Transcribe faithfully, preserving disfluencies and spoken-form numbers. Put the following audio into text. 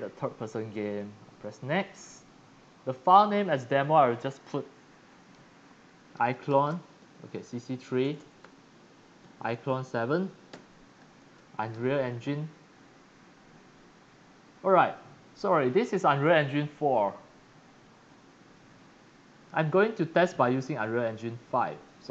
the third person game. I'll press next. The file name as demo, I will just put iClone, okay, C C three, iClone seven, Unreal Engine. Alright, sorry, this is Unreal Engine four. I'm going to test by using Unreal Engine five.